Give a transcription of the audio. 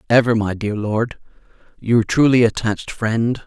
Ever, my dear Lord, your truly attached friend,